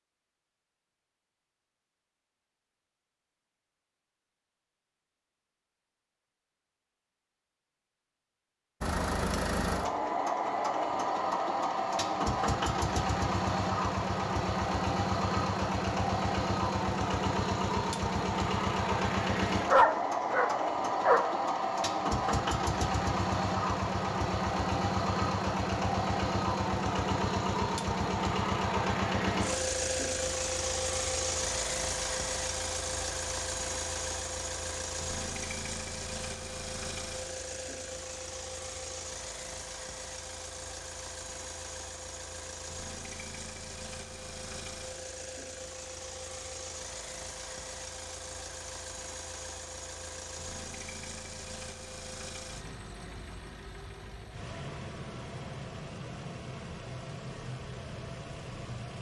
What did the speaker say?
(no speech)